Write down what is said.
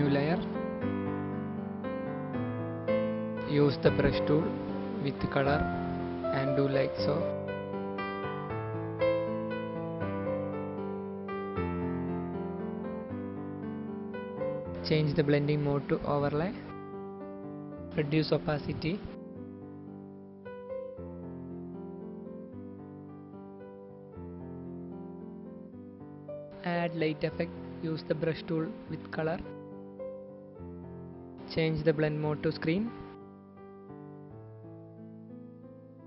new layer. Use the brush tool with color and do like so. Change the blending mode to overlay. Reduce opacity. Add light effect. Use the brush tool with color. Change the blend mode to screen.